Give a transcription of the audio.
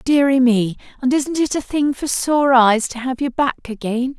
Dearie me, and isn't it a thing for sore eyes to have you back again?